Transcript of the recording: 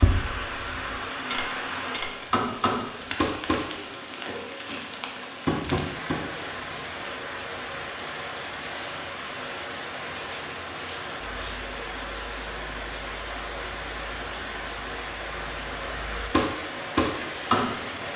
(no speech)